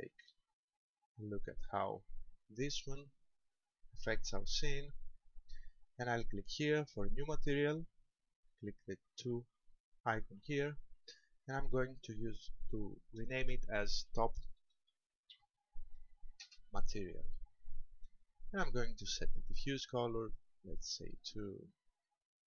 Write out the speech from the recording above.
look at how this one affects our scene, and I'll click here for new material, click the 2 icon here, and I'm going to rename it as top material, and I'm going to set the diffuse color, let's say to